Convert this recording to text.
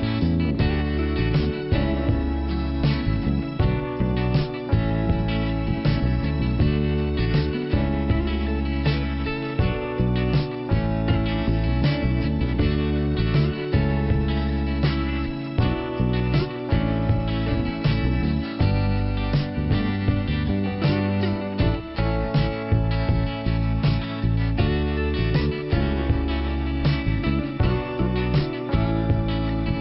(no speech)